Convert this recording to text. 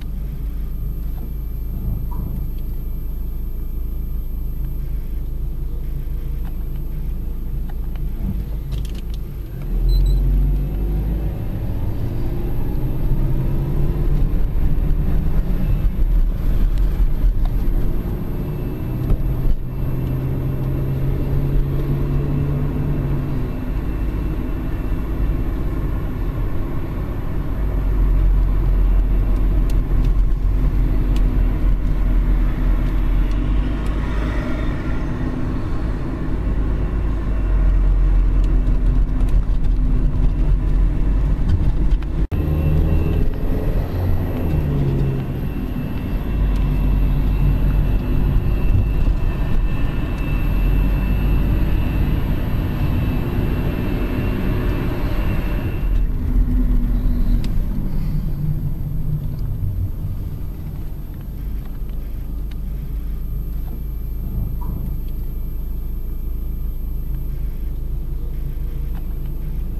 (no speech)